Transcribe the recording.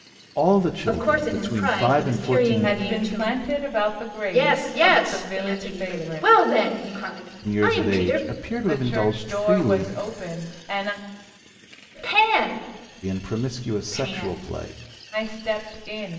All the children between 5 and 14 had been planted about the grave of the village favorite. Well then, he cried, years of age appear to have indulged freely was open and in promiscuous sexual play. I stepped in.